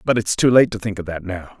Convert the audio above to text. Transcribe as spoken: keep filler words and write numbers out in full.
But it's too late to think of that now.